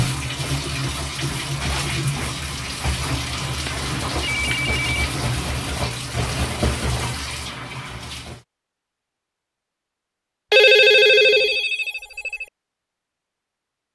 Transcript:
(no speech)